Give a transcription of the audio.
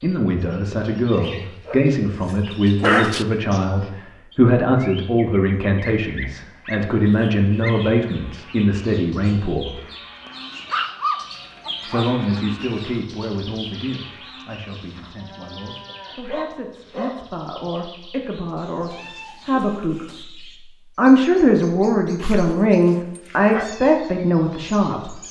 In the window sat a girl, gazing from it with the looks of a child who had uttered all her incantations and could imagine no abatement in the steady rainpour. So long as you still keep wherewithal to give, I shall be content, my lord. Perhaps it's Etzbah or Ichabod or Habakkuk. I'm sure there's a word you put on rings. I expect they'd know at the shop.